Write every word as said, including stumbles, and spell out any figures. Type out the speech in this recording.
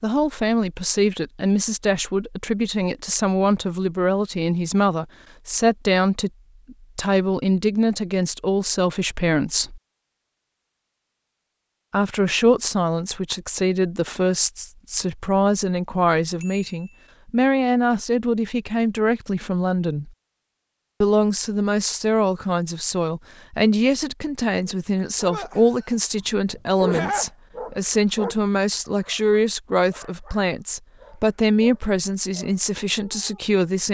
The whole family perceived it, and Missus Dashwood, attributing it to some want of liberality in his mother, sat down to table indignant against all selfish parents. After a short silence, which succeeded the first surprise and inquiries of meeting, Marianne asked Edward if he came directly from London. It belongs to the most sterile kinds of soil, and yet it contains within itself all the constituent elements essential to a most luxurious growth of plants, but their mere presence is insufficient to secure this